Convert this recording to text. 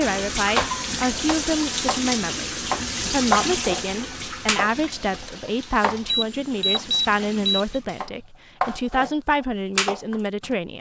I replied. "A few of them stick in my memory. If I'm not mistaken, an average depth of 8,200 meters was found in the North Atlantic and 2,500 meters in the Mediterranean.